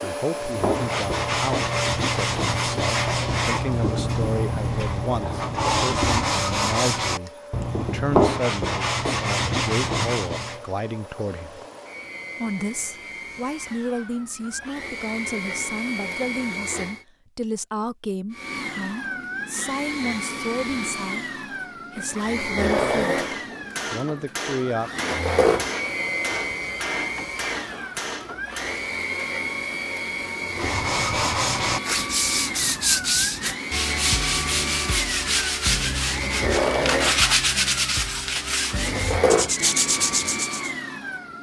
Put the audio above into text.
I hope he hasn't got out, he said to himself, thinking of a story I read once, a person named Marjorie, who turned suddenly and saw a great hole gliding toward him. On this, wise Nur al-Din ceased not to counsel his son Badr-al-Din Hasan till his hour came, and, sighing one throbbing sigh, his life went forth. One of the